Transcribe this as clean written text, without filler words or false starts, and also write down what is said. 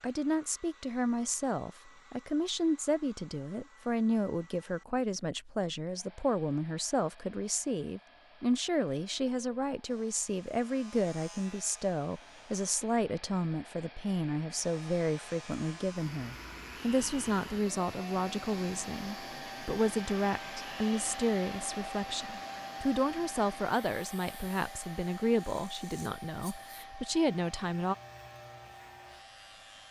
I did not speak to her myself. I commissioned Zebi to do it, for I knew it would give her quite as much pleasure as the poor woman herself could receive, and surely she has a right to receive every good I can bestow as a slight atonement for the pain I have so very frequently given her. And this was not the result of logical reasoning, but was a direct and mysterious reflection. To adorn herself for others might perhaps have been agreeable, she did not know, but she had no time at all